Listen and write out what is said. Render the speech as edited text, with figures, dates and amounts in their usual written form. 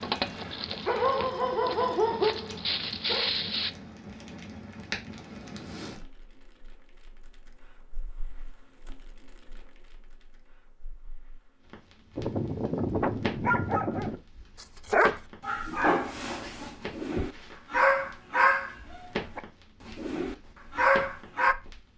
(no speech)